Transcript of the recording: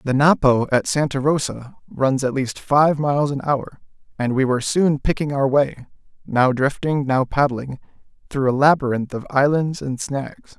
The Napo at Santa Rosa runs at least 5 miles an hour, and we were soon picking our way, now drifting, now paddling, through a labyrinth of islands and snags.